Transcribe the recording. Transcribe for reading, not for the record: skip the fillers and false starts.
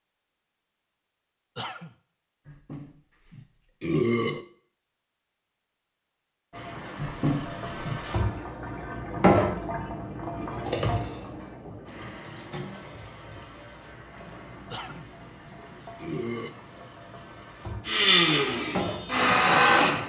(no speech)